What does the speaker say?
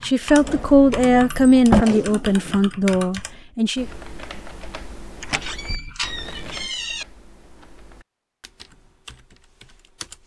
She felt the cold air come in from the open front door, and she...